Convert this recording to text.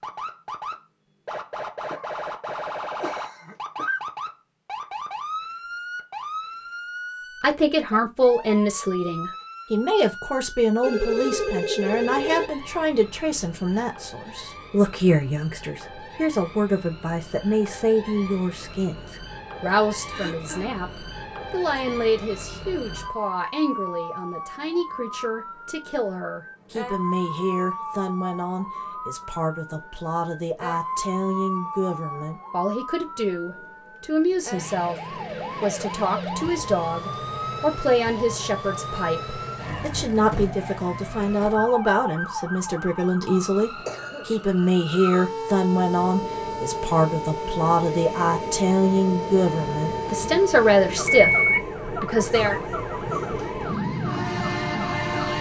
I think it harmful and misleading. He may, of course, be an old police pensioner, and I have been trying to trace him from that source. Look here, youngsters. Here's a word of advice that may save you your skins. Roused from his nap, the lion laid his huge paw angrily on the tiny creature to kill her. Keeping me here, Thun went on, is part of the plot of the Italian government. All he could do to amuse himself was to talk to his dog or play on his shepherd's pipe. It should not be difficult to find out all about him, said Mr. Briggerland easily. Keeping me here, Thun went on, is part of the plot of the Italian government. The stems are rather stiff because they are